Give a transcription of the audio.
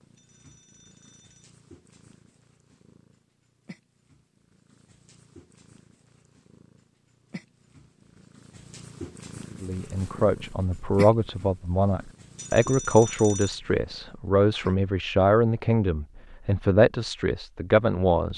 Encroach on the prerogative of the monarch. Agricultural distress rose from every shire in the kingdom, and for that distress the government was,